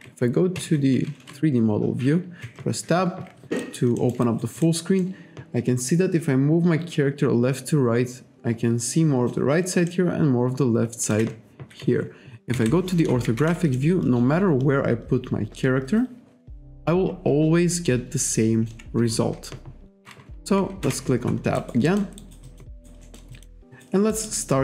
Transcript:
If I go to the 3D model view, press tab to open up the full screen, I can see that if I move my character left to right, I can see more of the right side here and more of the left side here. If I go to the orthographic view, no matter where I put my character, I will always get the same result. So let's click on tab again, and let's start